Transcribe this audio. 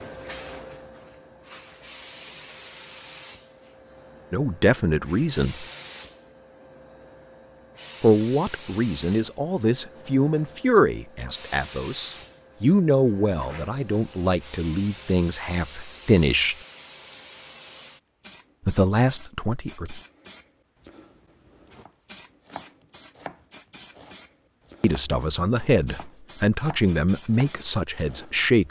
No definite reason. For what reason is all this fume and fury? Asked Athos. You know well that I don't like to leave things half finished. But the last 20 or to stuff us on the head, and touching them make such heads shake